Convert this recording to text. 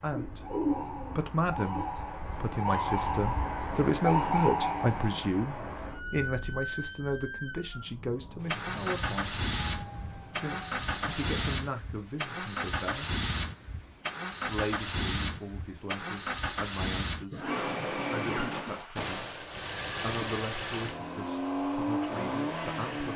But madam, put in my sister, there is no hurt, I presume, in letting my sister know the condition she goes to Miss Howard, since she gets a knack of visiting her there. Lady for all his letters and my answers, and at least that promise, and on the left solicitors for what reason to amplify